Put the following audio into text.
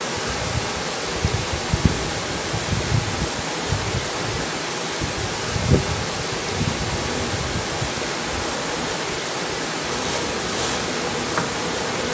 (no speech)